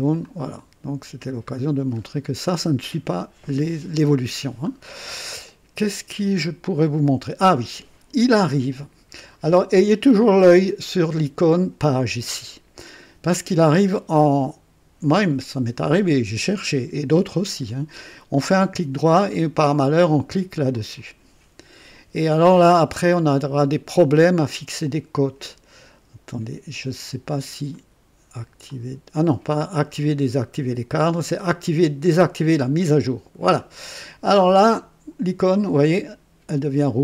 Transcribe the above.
Voilà, donc c'était l'occasion de montrer que ça ne suit pas l'évolution. Hein. Qu'est-ce que je pourrais vous montrer? Ah oui, il arrive. Alors, ayez toujours l'œil sur l'icône page ici. Parce qu'il arrive en... Même, ça m'est arrivé, j'ai cherché, et d'autres aussi. Hein. On fait un clic droit et par malheur, on clique là-dessus. Et alors là, après, on aura des problèmes à fixer des cotes. Attendez, je ne sais pas si... activer... Ah non, pas activer, désactiver les cadres, c'est activer, désactiver la mise à jour. Voilà. Alors là, l'icône, vous voyez, elle devient rouge.